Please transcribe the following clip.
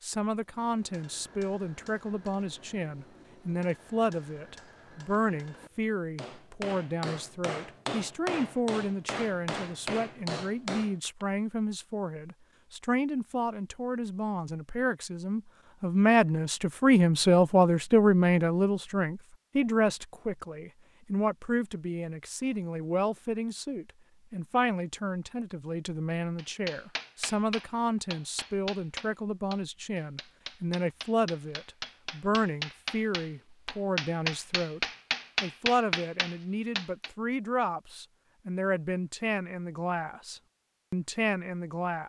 Some of the contents spilled and trickled upon his chin, and then a flood of it, burning fury, poured down his throat. He strained forward in the chair until the sweat in great beads sprang from his forehead, strained and fought and tore at his bonds in a paroxysm of madness to free himself while there still remained a little strength. He dressed quickly, in what proved to be an exceedingly well-fitting suit, and finally turned tentatively to the man in the chair. Some of the contents spilled and trickled upon his chin, and then a flood of it, burning fury, poured down his throat. A flood of it, and it needed but 3 drops, and there had been 10 in the glass.